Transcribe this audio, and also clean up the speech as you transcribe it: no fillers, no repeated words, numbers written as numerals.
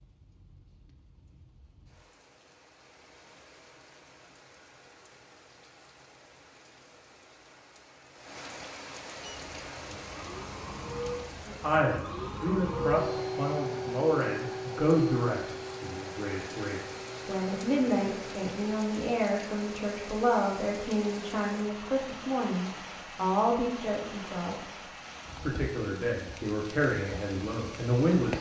I do the thrust funnel's lower end go direct to the greatest rate. Then at midnight, echoing on the air from the church below, there came the chiming of Christmas morning. All beat their drums. This particular day, they were carrying a heavy load, and the wind was